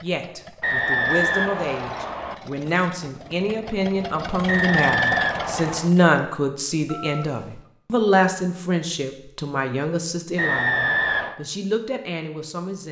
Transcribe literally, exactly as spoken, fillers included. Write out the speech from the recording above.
Yet, with the wisdom of age, renouncing any opinion upon the matter, since none could see the end of it. Everlasting friendship to my younger sister Eliza, but she looked at Annie with some resentment.